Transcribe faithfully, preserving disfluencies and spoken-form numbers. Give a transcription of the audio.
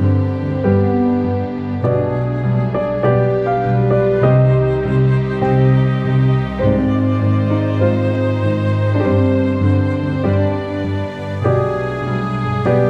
(no speech)